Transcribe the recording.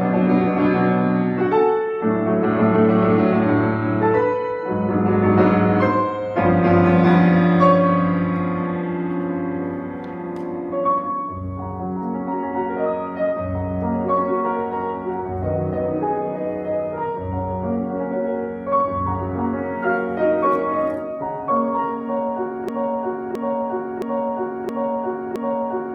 (no speech)